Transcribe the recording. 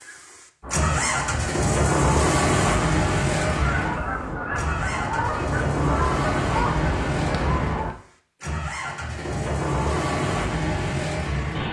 (no speech)